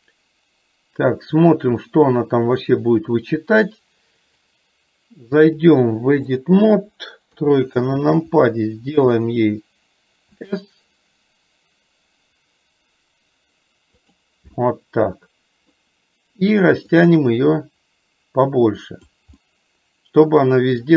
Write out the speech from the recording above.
Так, смотрим, что она там вообще будет вычитать. Зайдем в Edit Mode. Тройка на нампаде. Сделаем ей S. Вот так. И растянем ее побольше, чтобы она везде